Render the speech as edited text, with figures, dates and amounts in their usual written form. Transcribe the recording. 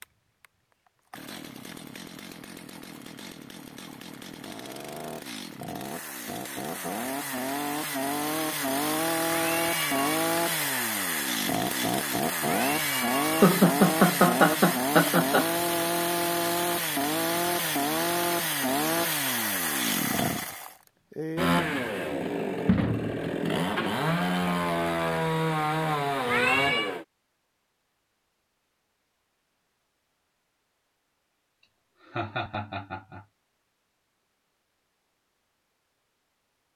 (no speech)